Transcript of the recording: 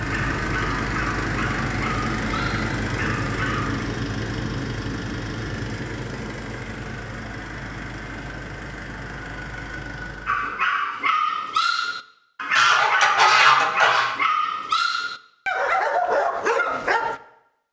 (no speech)